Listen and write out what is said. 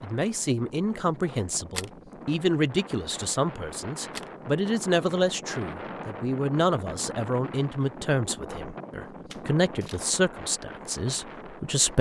It may seem incomprehensible, even ridiculous to some persons, but it is nevertheless true that we were none of us ever on intimate terms with him, connected with circumstances which